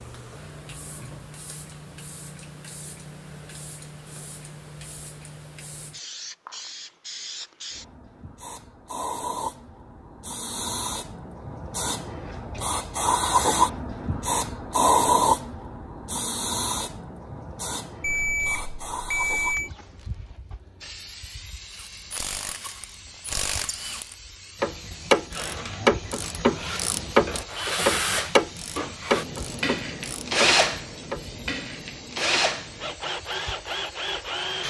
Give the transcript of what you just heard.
(no speech)